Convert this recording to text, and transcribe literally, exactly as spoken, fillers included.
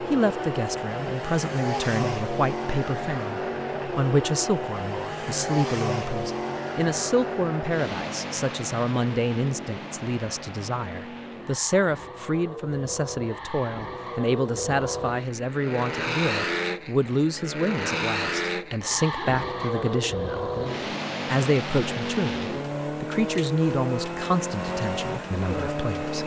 He left the guest room and presently returned with a white paper fan, on which a silkworm moth was sleepily reposing. In a silkworm paradise, such as our mundane instincts lead us to desire, the seraph, freed from the necessity of toil and able to satisfy his every want at will, would lose his wings at last and sink back to the condition of a bird. As they approach maturity, the creatures need almost constant attention from a number of players.